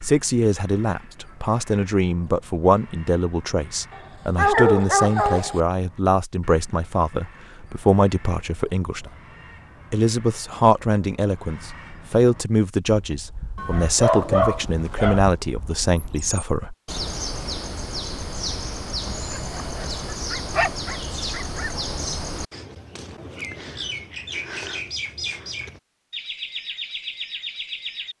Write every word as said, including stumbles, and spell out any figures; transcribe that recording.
Six years had elapsed, passed in a dream but for one indelible trace, and I stood in the same place where I had last embraced my father, before my departure for Ingolstadt. Elizabeth's heart-rending eloquence failed to move the judges from their settled conviction in the criminality of the saintly sufferer.